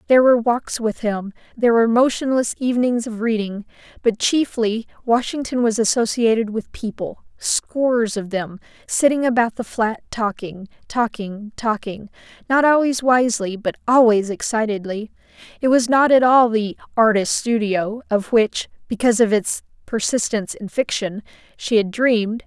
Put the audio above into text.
There were walks with him, there were motionless evenings of reading, but chiefly Washington was associated with people, scores of them, sitting about the flat talking, not always wisely, but always excitedly. It was not at all the artist studio of which, because of its persistence in fiction, she had dreamed.